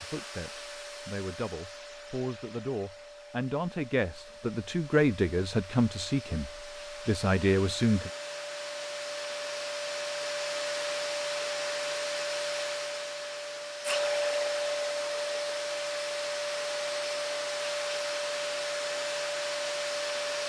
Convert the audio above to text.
Footsteps, they were double, paused at the door, and Dante guessed that the two grave diggers had come to seek him. This idea was soon